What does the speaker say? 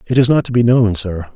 It is not to be known, sir.